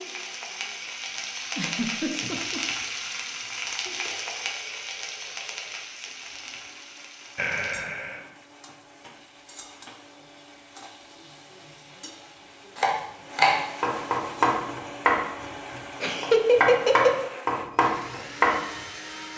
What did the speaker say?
(no speech)